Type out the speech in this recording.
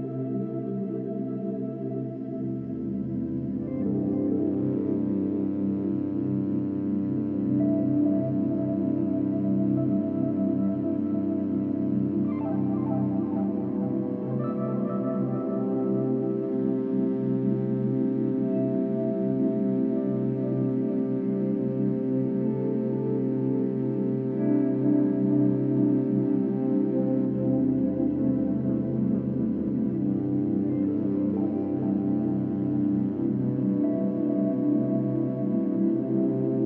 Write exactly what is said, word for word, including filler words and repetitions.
(no speech)